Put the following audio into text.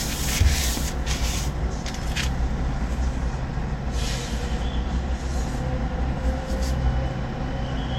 (no speech)